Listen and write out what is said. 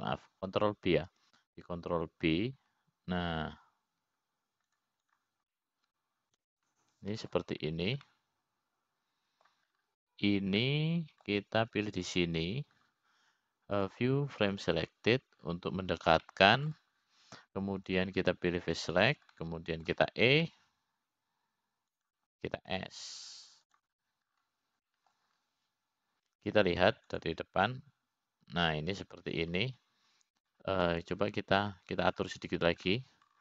Maaf, Ctrl B ya. Di Ctrl B. Nah, ini seperti ini. Ini kita pilih di sini. View frame selected untuk mendekatkan. Kemudian kita pilih face select. Kemudian kita E. Kita S. Kita lihat dari depan. Nah, ini seperti ini. Coba kita atur sedikit lagi.